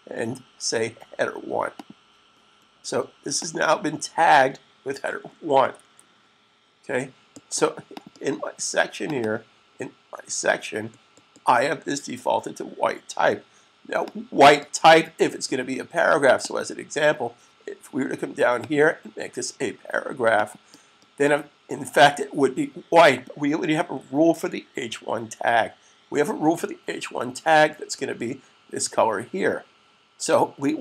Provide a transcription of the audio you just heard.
and say header 1. So this has now been tagged with header 1. Okay, so in my section here, I have this defaulted to white type. Now, white type if it's going to be a paragraph. So as an example, if we were to come down here and make this a paragraph, then in fact it would be white. But we already have a rule for the H1 tag. We have a rule for the H1 tag that's going to be this color here. So we